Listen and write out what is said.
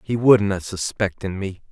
He wouldn't have suspected me.